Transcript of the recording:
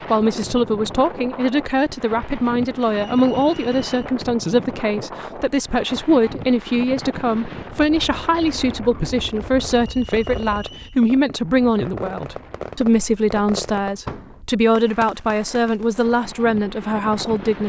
While Mrs. Tulliver was talking, it had occurred to the rapid-minded lawyer, among all the other circumstances of the case, that this purchase would, in a few years to come, furnish a highly suitable position for a certain favourite lad whom he meant to bring on in the world. Submissively downstairs. To be ordered about by a servant was the last remnant of her household dignity.